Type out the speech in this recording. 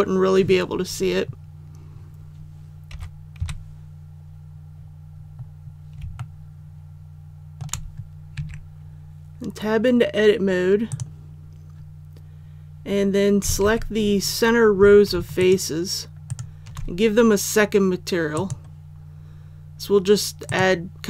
wouldn't really be able to see it. And tab into edit mode. And then select the center rows of faces and give them a second material. So we'll just add kind